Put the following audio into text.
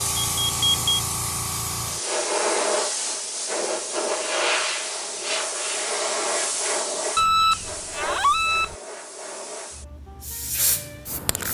(no speech)